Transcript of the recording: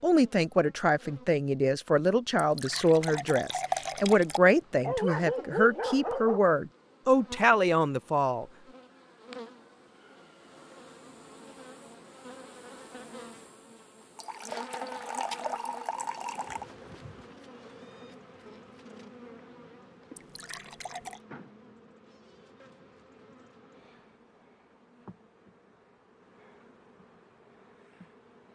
Only think what a trifling thing it is for a little child to soil her dress, and what a great thing to have her keep her word. Oh, tally on the fall!